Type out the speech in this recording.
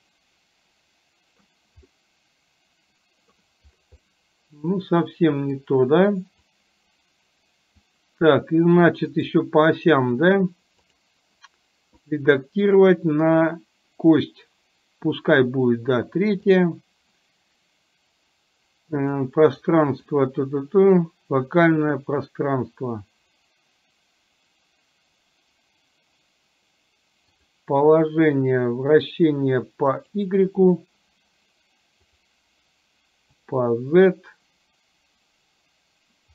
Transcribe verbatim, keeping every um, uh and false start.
Ну, совсем не то, да? Так, и значит еще по осям, да? Редактировать на кость. Пускай будет, да, третья. Э, пространство, то-то-то, локальное пространство. Положение вращения по Y, по Z.